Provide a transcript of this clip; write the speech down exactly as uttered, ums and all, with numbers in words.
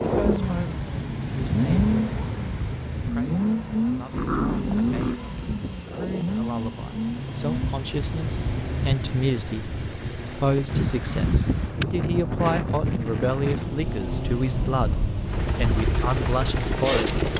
First one is named Praying a Loving Heart to Fate, Croon a Lullaby. Self-consciousness and timidity opposed to success. Did he apply hot and rebellious liquors to his blood, and with unblushing forehead